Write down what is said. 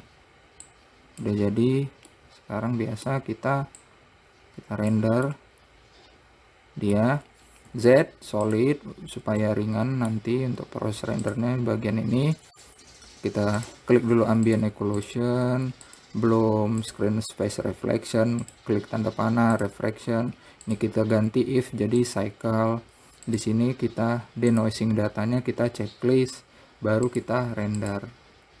Udah jadi. Sekarang biasa kita render dia Z solid supaya ringan nanti untuk proses rendernya. Bagian ini kita klik dulu ambient occlusion, belum screen space reflection, klik tanda panah reflection. Ini kita ganti if jadi cycle. Di sini kita denoising datanya, kita checklist, baru kita render.